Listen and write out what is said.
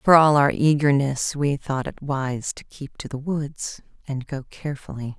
For all our eagerness, we thought it wise to keep to the woods and go carefully.